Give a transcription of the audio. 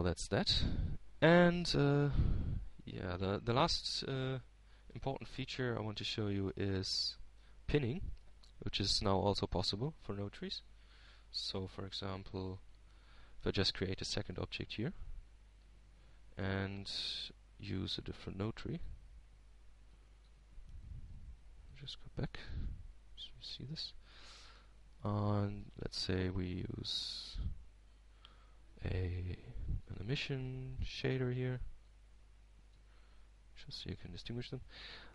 that's that. And yeah, the last important feature I want to show you is pinning, which is now also possible for notaries. So for example, if I just create a second object here and use a different notary, just go back so you see this, and let's say we use an emission shader here, just so you can distinguish them.